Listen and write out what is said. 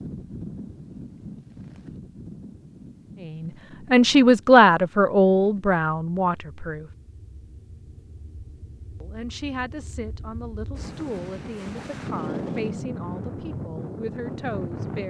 And she was glad of her old brown waterproof. And she had to sit on the little stool at the end of the car, facing all the people, with her toes bare.